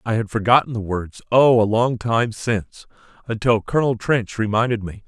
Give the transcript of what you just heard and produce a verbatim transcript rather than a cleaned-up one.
I had forgotten the words, oh, a long time since, until Colonel Trench reminded me.